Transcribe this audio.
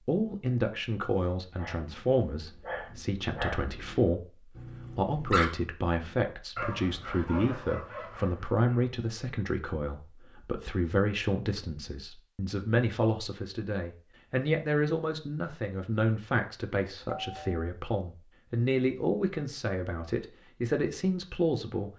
All induction coils and transformers, see Chapter 24, are operated by effects produced through the ether from the primary to the secondary coil, but through very short distances. Of many philosophers today, and yet there is almost nothing of known facts to base such a theory upon, and nearly all we can say about it is that it seems plausible